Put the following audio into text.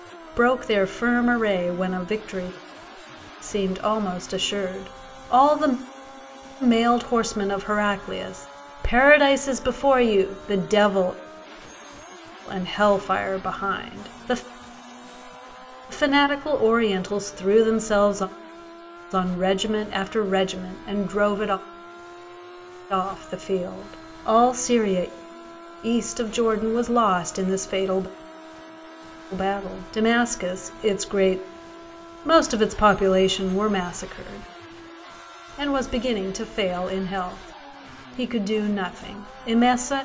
broke their firm array when a victory seemed almost assured. All the mailed horsemen of Heraclius, paradise is before you, the devil and hellfire behind. The fanatical Orientals threw themselves on regiment after regiment and drove it off the field. All Syria east of Jordan was lost in this fatal battle. Damascus, most of its population were massacred, and was beginning to fail in health. He could do nothing. Emesa